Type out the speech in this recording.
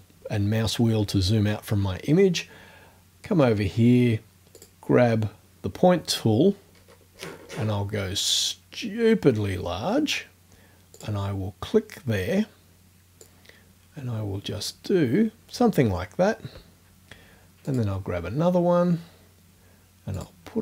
and mouse wheel to zoom out from my image. Come over here, grab the point tool, and I'll go stupidly large, and I will click there, and I will just do something like that. And then I'll grab another one, and I'll put